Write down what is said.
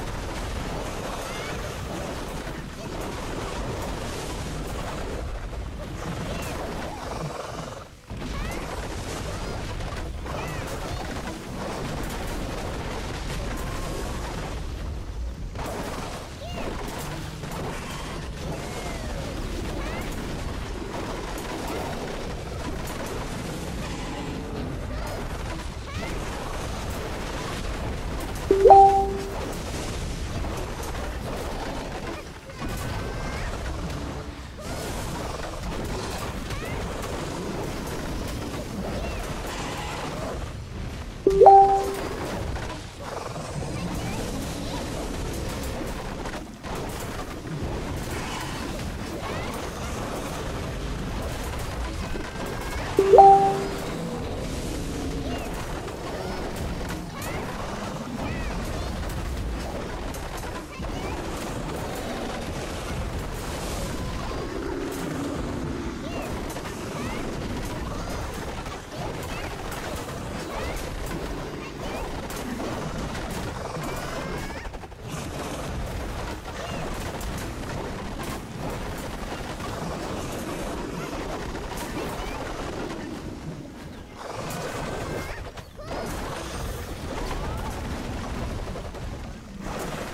(no speech)